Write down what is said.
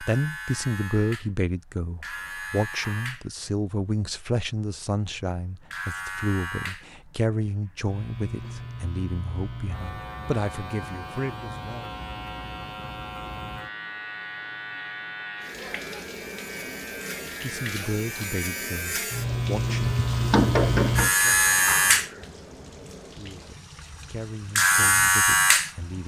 Then, kissing the bird, he bade it go, watching the silver wings flash in the sunshine as it flew away, carrying joy with it and leaving hope behind. But I forgive you, for it was well. Kissing the bird, he bade it go, watching carrying joy with it and leaving